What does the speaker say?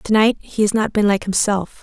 Tonight, he has not been like himself.